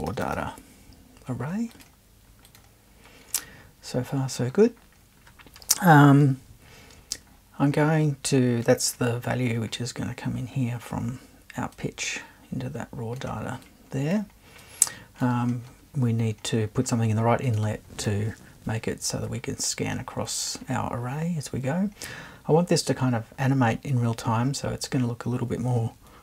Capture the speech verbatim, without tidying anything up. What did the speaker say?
or data array. So far so good. Um, I'm going to, that's the value which is going to come in here from our pitch into that raw data there. Um, we need to put something in the right inlet to make it so that we can scan across our array as we go. I want this to kind of animate in real time, so it's going to look a little bit more